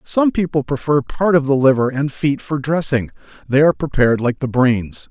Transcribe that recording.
Some people prefer part of the liver and feet for dressing. They are prepared like the brains.